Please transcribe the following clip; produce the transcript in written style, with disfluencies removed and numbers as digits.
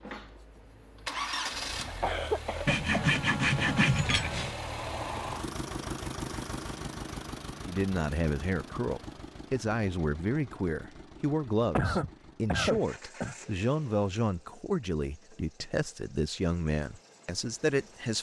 He did not have his hair curled. His eyes were very queer. He wore gloves. In short, Jean Valjean cordially detested this young man. And says that it has